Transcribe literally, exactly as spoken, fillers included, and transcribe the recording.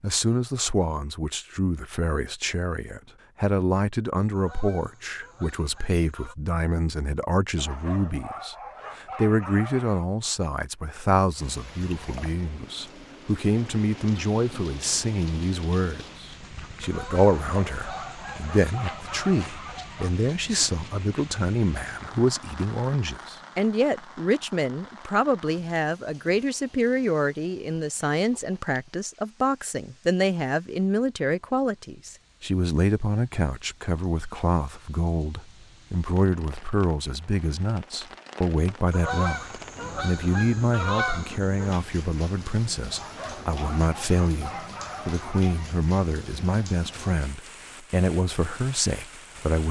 As soon as the swans which drew the fairy's chariot had alighted under a porch, which was paved with diamonds and had arches of rubies, they were greeted on all sides by thousands of beautiful beings, who came to meet them joyfully, singing these words. She looked all around her, and then at the tree, and there she saw a little tiny man who was eating oranges. And yet, rich men probably have a greater superiority in the science and practice of boxing than they have in military qualities. She was laid upon a couch covered with cloth of gold, embroidered with pearls as big as nuts. Awake by that rock, and if you need my help in carrying off your beloved princess, I will not fail you, for the queen, her mother, is my best friend, and it was for her sake that I would